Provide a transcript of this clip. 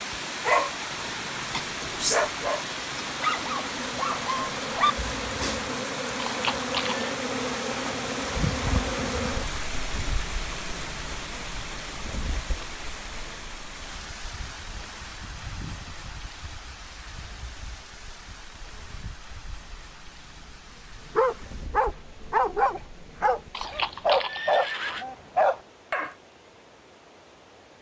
(no speech)